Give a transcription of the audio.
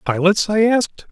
Pilots, I asked.